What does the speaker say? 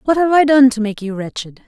What have I done to make you wretched?